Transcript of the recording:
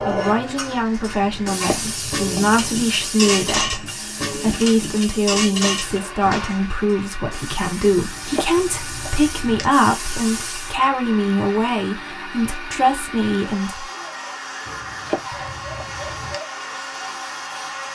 A rising young professional man is not to be sneered at least until he makes his start and proves what he can do. He can't pick me up and carry me away and dress me and